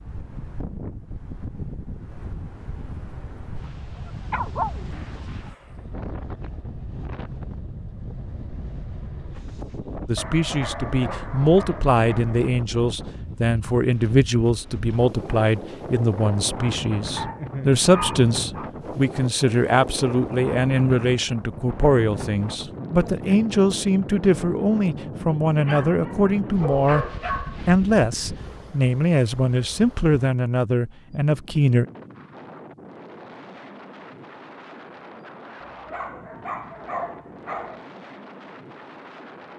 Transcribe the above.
The species to be multiplied in the angels than for individuals to be multiplied in the one species. Their substance we consider absolutely and in relation to corporeal things. But the angels seem to differ only from one another according to more and less, namely as one is simpler than another and of keener